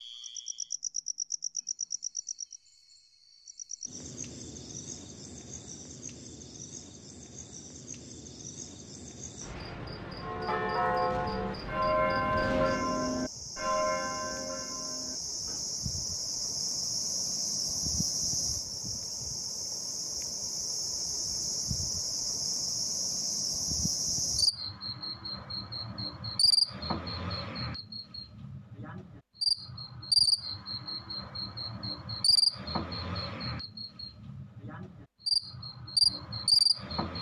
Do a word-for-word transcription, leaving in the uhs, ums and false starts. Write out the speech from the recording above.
(no speech)